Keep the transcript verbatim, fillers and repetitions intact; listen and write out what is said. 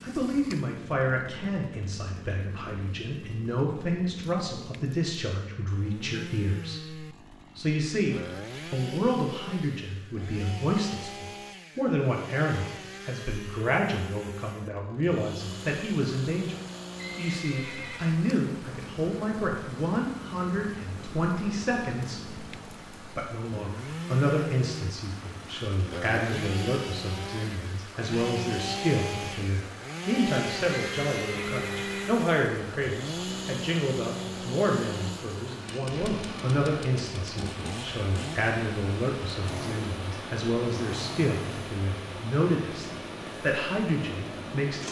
I believe you might fire a can inside a bag of hydrogen and no phased rustle of the discharge would reach your ears. So you see, a world of hydrogen would be a voiceless world. More than one aeronaut has been gradually overcome without realizing that he was in danger. You see, I knew I could hold my breath one hundred twenty seconds, but no longer. Another instance showing the admirable alertness of the Xerneans, as well as their skill in the air. Meantime, several jolly little cutters, no higher than craters, had jingled up more men and furs in one woman. Another instance showing the admirable alertness of the Xerneans, as well as their skill in the air. Notice that hydrogen makes